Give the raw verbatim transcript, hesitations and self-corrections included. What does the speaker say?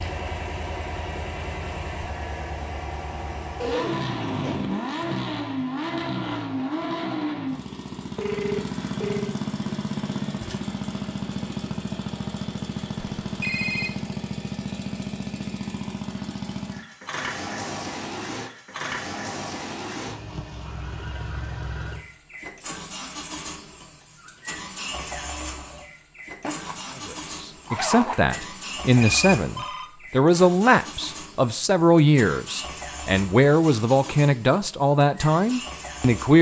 Except that, in the seventh, there was a lapse of several years. And where was the volcanic dust all that time? The queer